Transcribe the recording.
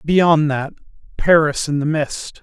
Beyond that, Paris in the mist.